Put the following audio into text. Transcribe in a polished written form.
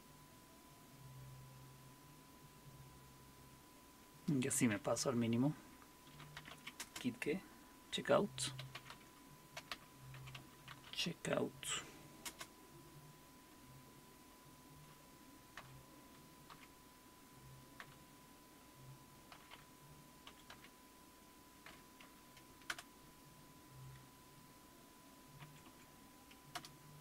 Y así me paso al mínimo. KitKe, checkout. Checkout.